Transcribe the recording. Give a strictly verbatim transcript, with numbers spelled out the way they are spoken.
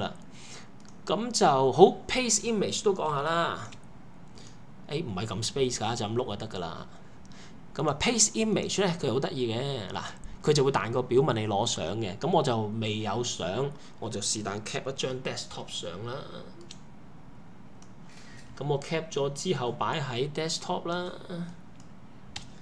啦。咁就好 paste image 都講下啦。誒唔係咁 space 㗎，就咁碌就得㗎啦。咁啊 paste image 咧，佢好得意嘅嗱，佢就會彈個表問你攞相嘅。咁我就未有相，我就是但 cap 一張 desktop 相啦。咁我 cap 咗之後擺喺 desktop 啦。